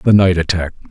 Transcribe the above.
The night attack.